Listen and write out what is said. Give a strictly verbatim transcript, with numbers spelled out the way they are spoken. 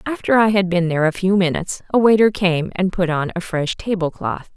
After I had been there a few minutes, a waiter came and put on a fresh tablecloth.